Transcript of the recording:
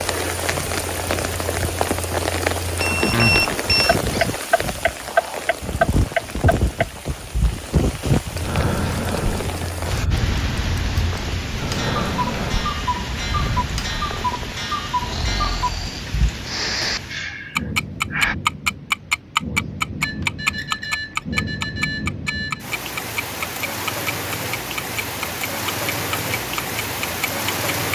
(no speech)